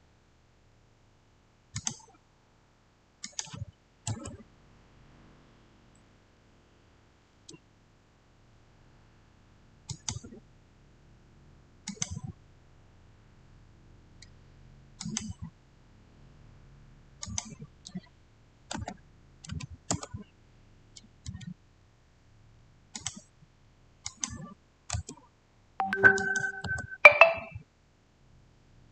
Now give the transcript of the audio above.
(no speech)